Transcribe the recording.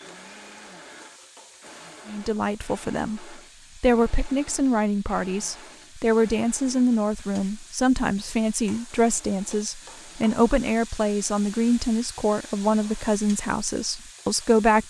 delightful for them. There were picnics and riding parties. There were dances in the North Room, sometimes fancy dress dances, and open-air plays on the green tennis court of one of the cousins' houses. Go back